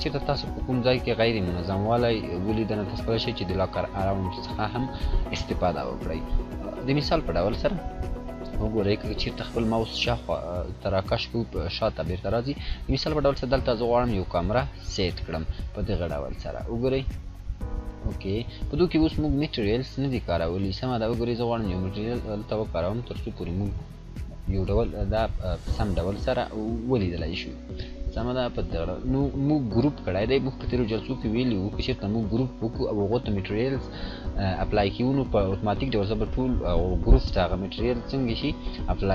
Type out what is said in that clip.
چې تاسو په کوم ځای کې غیر منظم والی ولیدنه تاسو کولی شئ چې د لاکر اراوند څخه هم استفاده وکړئ. د مثال په ډول سره وګورئ که چېرته خپل ماوس شاوخوا ته راکش کړو شاته بیرته راځي. د مثال په ډول سره دلته زه غواړم یو کامره سیټ کړم په دغه ډول سره وګورئ. اوکې په دو کې اوس موږ میټریلز نه دي کارولی. سمه ده وګورئ زه غواړم یو میټریل دلته وکاروم تر څو پورې موږ یو ډول دا سم ډول سره ولیدلی شو. سمه ده په دغه نو موږ ګروپ کړی دی. موږ په تېرو جلسو کې ویلي وو که چېرته موږ ګروپ وکړو او هغو ته میټریلز اپلای کوو نو په اتوماتیک ډول به ټول ګروپ ته هغه میټریل څنګه شي اپلای